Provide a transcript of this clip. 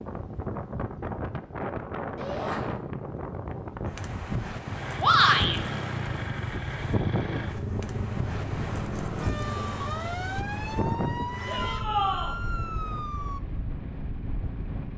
Why?